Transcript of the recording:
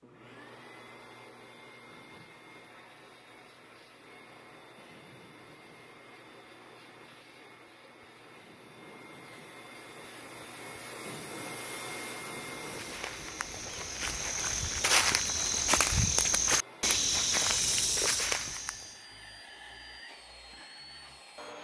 (no speech)